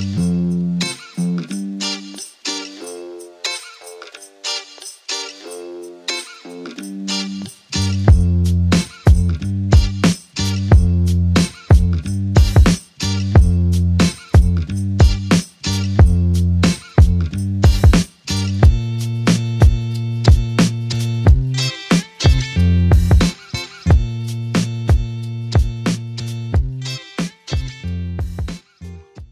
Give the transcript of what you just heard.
(no speech)